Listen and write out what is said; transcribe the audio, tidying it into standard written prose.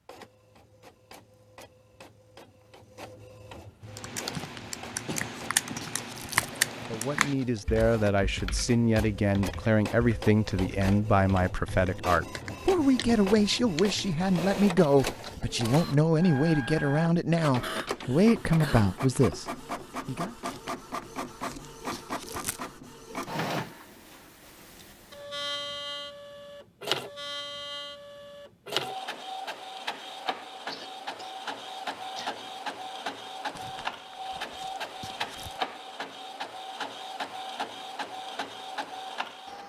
What need is there that I should sin yet again, declaring everything to the end by my prophetic art? Before we get away, she'll wish she hadn't let me go, but she won't know any way to get around it now. The way it come about was this. You got it?